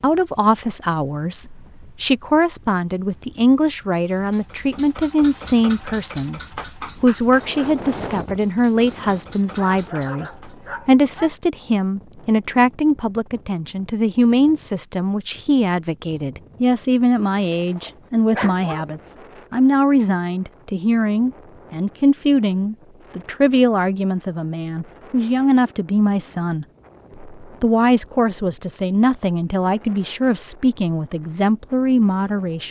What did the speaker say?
Out of office hours, she corresponded with the English writer on the treatment of insane persons, whose work she had discovered in her late husband's library, and assisted him in attracting public attention to the humane system which he advocated. Yes, even at my age, and with my habits, I'm now resigned to hearing and confuting the trivial arguments of a man who's young enough to be my son. The wise course was to say nothing until I could be sure of speaking with exemplary moderation.